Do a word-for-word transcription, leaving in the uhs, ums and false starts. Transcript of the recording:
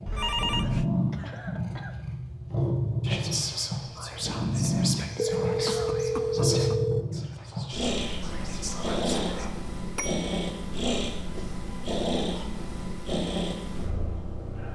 (no speech)